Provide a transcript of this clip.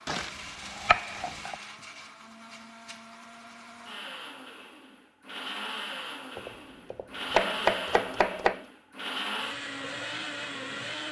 (no speech)